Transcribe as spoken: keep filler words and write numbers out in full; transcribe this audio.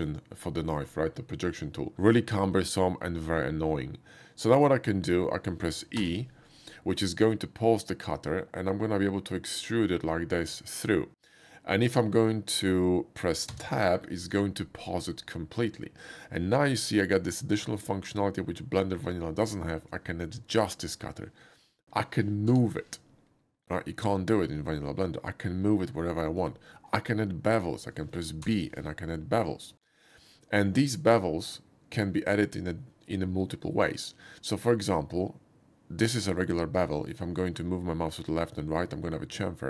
for the knife, right? The projection tool. Really cumbersome and very annoying. So now what I can do, I can press E, which is going to pulse the cutter, and I'm going to be able to extrude it like this through. And if I'm going to press tab, it's going to pause it completely. And now you see I got this additional functionality which Blender Vanilla doesn't have. I can adjust this cutter. I can move it. Right? You can't do it in Vanilla Blender. I can move it wherever I want. I can add bevels. I can press B and I can add bevels. And these bevels can be added in a, in a multiple ways. So for example, this is a regular bevel. If I'm going to move my mouse to the left and right, I'm going to have a chamfer.